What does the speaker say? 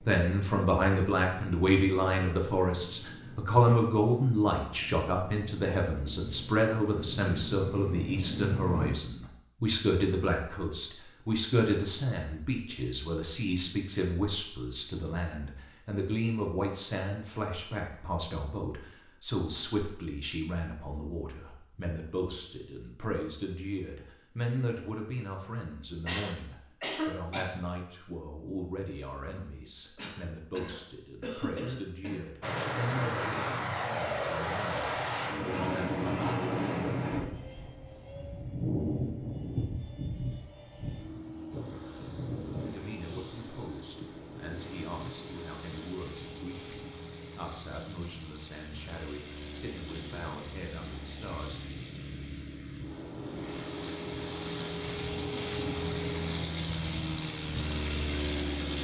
Then from behind the black and wavy line of the forests a column of golden light shot up into the heavens and spread over the semicircle of the eastern horizon. We skirted the black coast, we skirted the sand beaches where the sea speaks in whispers to the land, and the gleam of white sand flashed back past our boat, so swiftly she ran upon the water. Men that boasted and praised and jeered, men that would have been our friends in the morning, but on that night were already our enemies. Men that boasted and praised and jeered, men that would have been our friends in the morning, but demeanor was composed as he asked without any words of greeting. I sat motionless and shadowy, sitting with bowed head under the stars.